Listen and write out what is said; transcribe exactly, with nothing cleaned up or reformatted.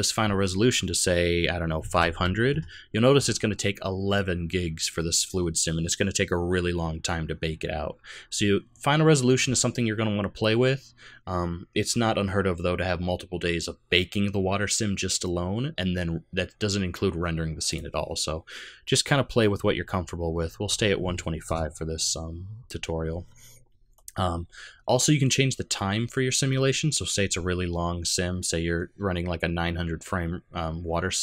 this final resolution to say, I don't know, five hundred, you'll notice it's going to take eleven gigs for this fluid sim, and it's going to take a really long time to bake it out. So you, final resolution is something you're going to want to play with. Um, it's not unheard of, though, to have multiple days of baking the water sim just alone, and then that doesn't include rendering the scene at all. So just kind of play with what you're comfortable with. We'll stay at one twenty-five for this um, tutorial. Um, also, you can change the time for your simulation. So say it's a really long sim, say you're running like a nine hundred frame um, water